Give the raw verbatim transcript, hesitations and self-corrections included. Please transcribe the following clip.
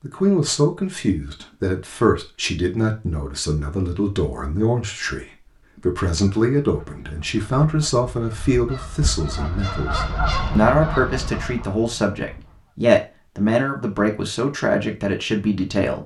The queen was so confused that at first she did not notice another little door in the orange tree. But presently it opened, and she found herself in a field of thistles and nettles. Not our purpose to treat the whole subject, yet the manner of the break was so tragic that it should be detailed.